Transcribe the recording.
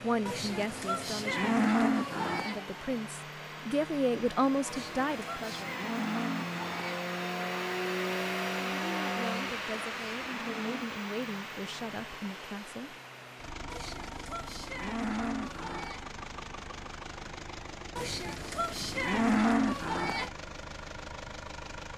One can guess the astonishment and of the prince. Guerrier would almost have died of pleasure. Desiree and her maiden-in-waiting were shut up in the castle.